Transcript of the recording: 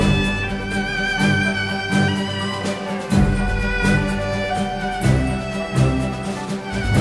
(no speech)